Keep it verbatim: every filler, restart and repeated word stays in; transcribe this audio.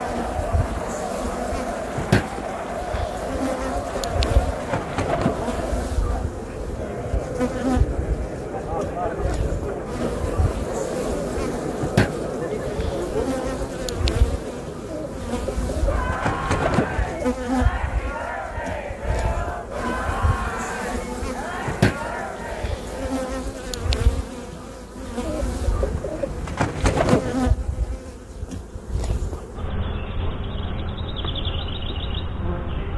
(no speech)